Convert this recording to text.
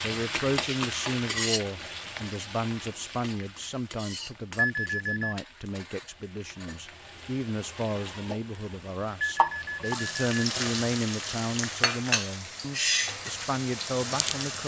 They were approaching the scene of war, and as bands of Spaniards sometimes took advantage of the night to make expeditions, even as far as the neighbourhood of Arras, they determined to remain in the town until the morrow. The Spaniard fell back on the